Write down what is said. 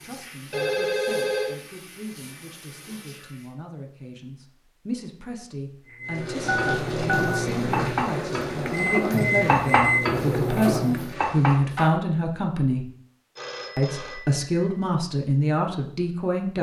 trusting in good faith and good breeding which distinguished him on other occasions, Mrs. Presty anticipated the singularity of leaving her alone again with the person whom he had found in her company, a skilled master in the art of decoying